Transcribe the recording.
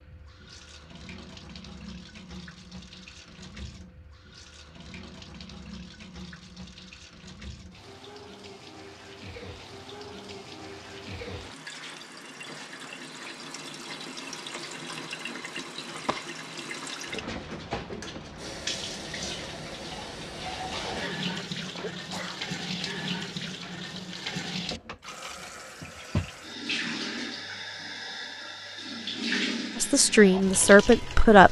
The stream, the serpent put up